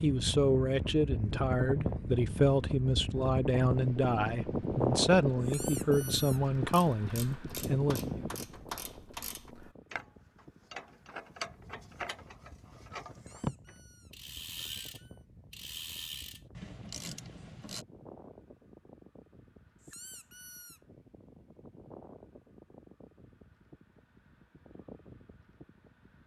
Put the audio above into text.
He was so wretched and tired that he felt he must lie down and die, when suddenly he heard someone calling him and looking.